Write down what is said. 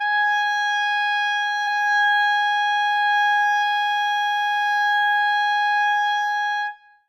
(no speech)